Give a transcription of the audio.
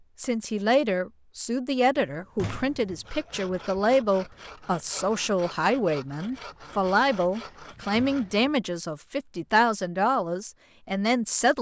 since he later sued the editor who printed his picture with the label "A Social Highwayman" for libel, claiming damages of $50,000, and then settling